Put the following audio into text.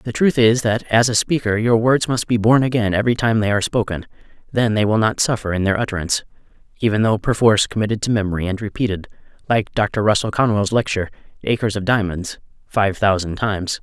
The truth is that, as a speaker, your words must be born again every time they are spoken. Then they will not suffer in their utterance, even though perforce committed to memory and repeated, like Dr. Russell Conwell's lecture, Acres of Diamonds, 5,000 times.